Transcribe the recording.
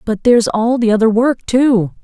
But there's all the other work too.